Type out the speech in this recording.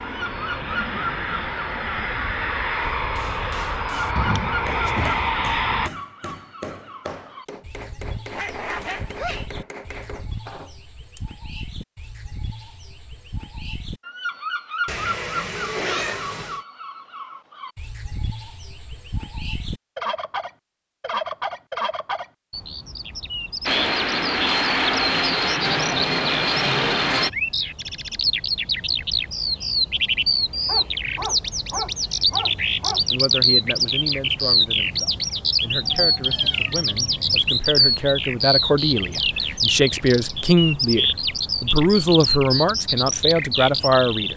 And whether he had met with any men stronger than himself. In her characteristics of women, has compared her character with that of Cordelia, in Shakespeare's King Lear. The perusal of her remarks cannot fail to gratify our reader.